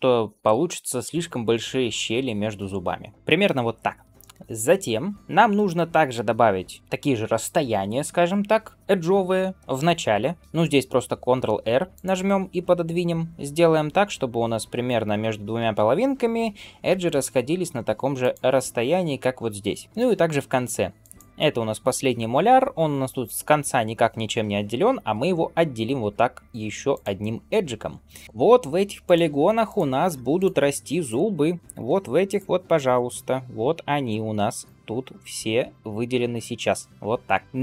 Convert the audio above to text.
что получатся слишком большие щели между зубами. Примерно вот так. Затем нам нужно также добавить такие же расстояния, скажем так, эджовые в начале. Ну, здесь просто Ctrl-R нажмем и пододвинем. Сделаем так, чтобы у нас примерно между двумя половинками эджи расходились на таком же расстоянии, как вот здесь. Ну и также в конце. Это у нас последний моляр, он у нас тут с конца никак ничем не отделен, а мы его отделим вот так еще одним эджиком. Вот в этих полигонах у нас будут расти зубы. Вот в этих вот, пожалуйста, вот они у нас тут все выделены сейчас. Вот так.